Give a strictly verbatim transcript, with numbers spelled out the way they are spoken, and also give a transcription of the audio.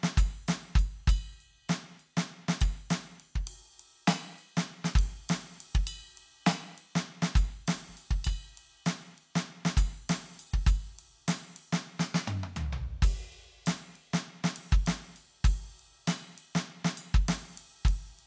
(no speech)